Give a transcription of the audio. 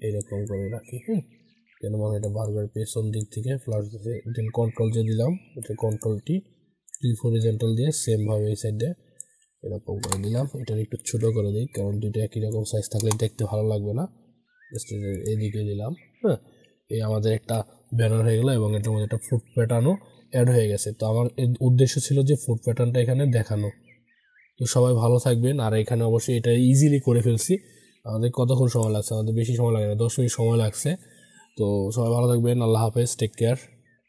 এরকম করে রাখি। হ্যাঁ, যেন মানে এটা বারবার পেছন দিক থেকে ফ্লাশ দিতে। দেন কন্ট্রোল যে দিলাম, এটা কন্ট্রোলটি ফ্রি হরিজন্টাল দিয়ে সেমভাবে এই সাইডে এরকম করে দিলাম। এটা একটু ছোট করে দিই, কারণ দুটো একই রকম সাইজ থাকলে দেখতে ভালো লাগবে না। জাস্ট এদিকে দিলাম। হ্যাঁ, এই আমাদের একটা ব্যানার হয়ে গেল এবং এটার মধ্যে একটা ফুট প্যাটার্নও অ্যাড হয়ে গেছে। তো আমার উদ্দেশ্য ছিল যে ফুট প্যাটার্নটা এখানে দেখানো। তো সবাই ভালো থাকবেন। আর এখানে অবশ্যই এটা ইজিলি করে ফেলছি। আমাদের কতক্ষণ সময় লাগছে? আমাদের বেশি সময় লাগে না, 10 মিনিট সময় লাগছে। তো সবাই ভালো থাকবেন। আল্লাহ হাফেজ, টেক কেয়ার।